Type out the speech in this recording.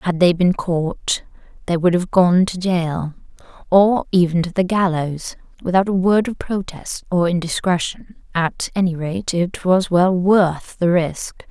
Had they been caught, they would have gone to jail, or even to the gallows, without a word of protest or indiscretion. At any rate, it was well worth the risk.